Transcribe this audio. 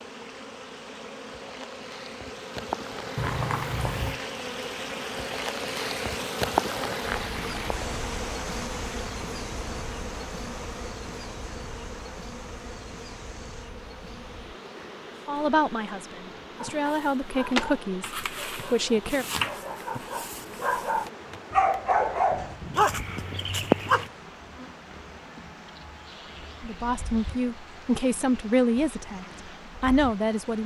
All about my husband. Estrella held the cake and cookies, which she had carefully. The Boston Review, in case Sumter really is attacked. I know that is what he